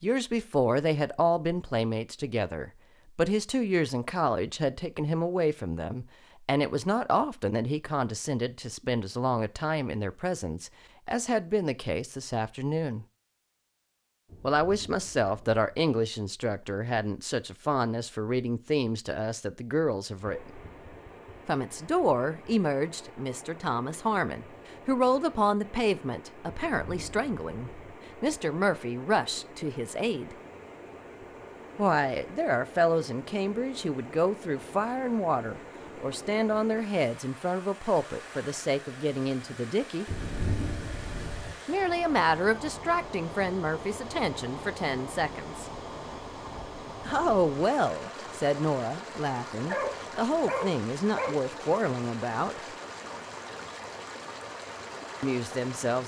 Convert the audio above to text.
Years before, they had all been playmates together, but his 2 years in college had taken him away from them, and it was not often that he condescended to spend as long a time in their presence as had been the case this afternoon. "Well, I wish myself that our English instructor hadn't such a fondness for reading themes to us that the girls have written." From its door emerged Mr. Thomas Harmon, who rolled upon the pavement, apparently strangling. Mr. Murphy rushed to his aid. "Why, there are fellows in Cambridge who would go through fire and water, or stand on their heads in front of a pulpit for the sake of getting into the dicky." "Merely a matter of distracting friend Murphy's attention for 10 seconds. "Oh, well," said Nora, laughing, "the whole thing is not worth quarreling about." Amuse themselves